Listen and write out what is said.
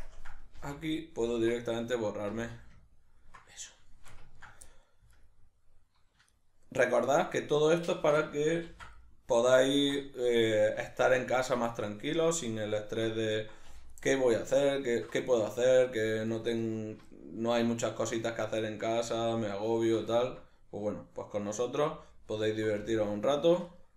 Aquí puedo directamente borrarme eso. Recordad que todo esto es para que podáis estar en casa más tranquilos, sin el estrés de qué voy a hacer, qué puedo hacer, que no hay muchas cositas que hacer en casa, me agobio y tal. Pues bueno, pues con nosotros podéis divertiros un rato